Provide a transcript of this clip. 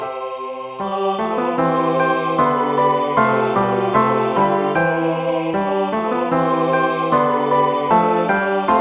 (no speech)